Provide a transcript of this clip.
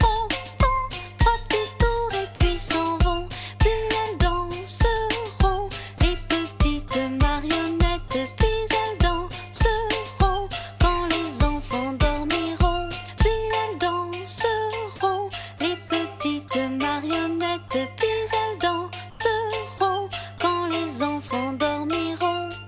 (no speech)